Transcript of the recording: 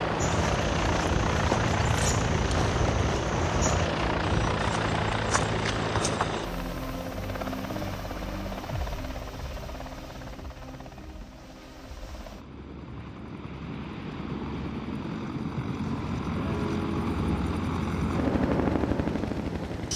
(no speech)